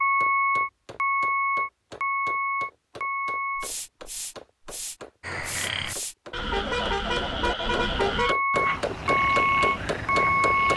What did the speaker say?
(no speech)